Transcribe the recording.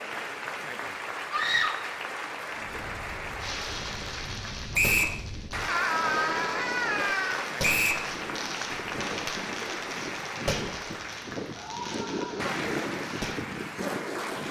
(no speech)